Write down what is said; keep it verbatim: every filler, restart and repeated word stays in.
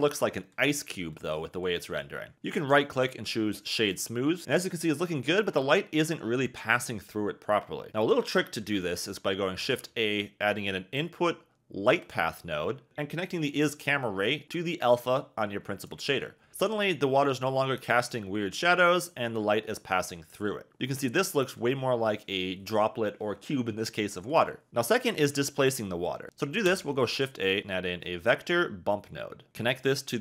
Looks like an ice cube though with the way it's rendering. You can right click and choose Shade Smooth, and as you can see it's looking good, but the light isn't really passing through it properly. Now a little trick to do this is by going Shift A, adding in an input light path node, and connecting the Is Camera Ray to the alpha on your principled shader. Suddenly, the water is no longer casting weird shadows, and the light is passing through it. You can see this looks way more like a droplet or cube, in this case of water. Now second is displacing the water. So to do this, we'll go Shift A and add in a vector bump node. Connect this to